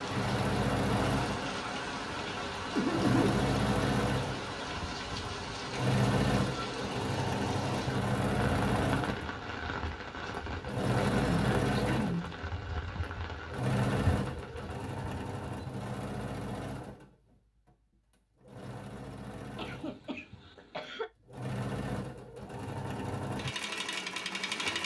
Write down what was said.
(no speech)